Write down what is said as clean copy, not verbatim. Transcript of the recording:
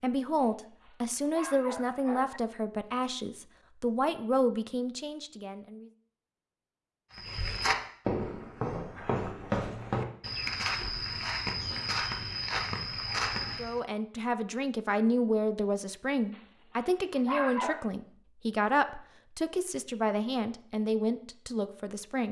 And behold, as soon as there was nothing left of her but ashes, the white robe became changed again and go and have a drink if I knew where there was a spring. I think I can hear one trickling. He got up, took his sister by the hand, and they went to look for the spring.